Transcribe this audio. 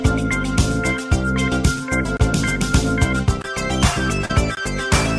(no speech)